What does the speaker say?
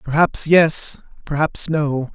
Perhaps yes, perhaps no.